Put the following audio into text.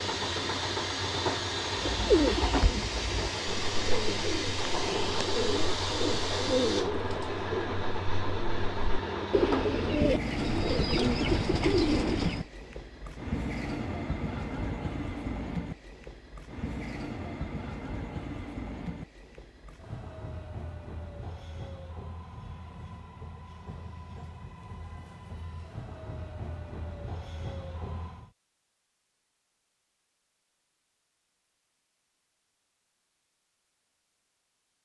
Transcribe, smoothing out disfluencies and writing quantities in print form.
(no speech)